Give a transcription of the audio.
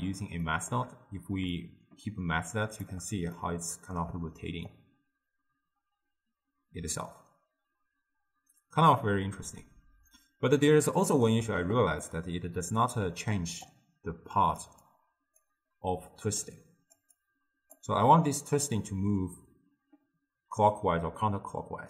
using a mask node. If we keep a mask node, you can see how it's kind of rotating itself. Kind of very interesting. But there is also one issue I realized, that it does not change the path of twisting. So I want this twisting to move clockwise or counterclockwise.